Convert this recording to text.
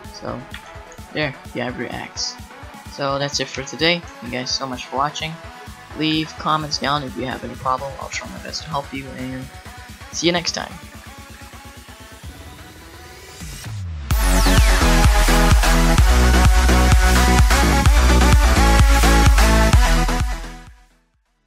So there, you have your axe. So that's it for today. Thank you guys so much for watching. Leave comments down if you have any problem. I'll try my best to help you, and see you next time.